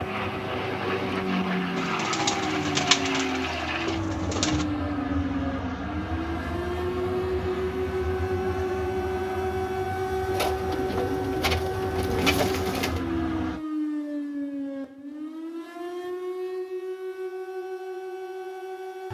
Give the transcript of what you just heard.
(no speech)